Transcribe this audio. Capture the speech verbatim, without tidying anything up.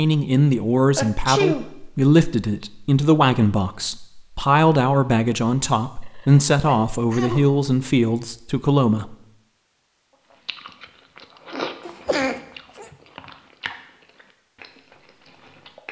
in the oars and paddle, we lifted it into the wagon box, piled our baggage on top, and set off over the hills and fields to Coloma.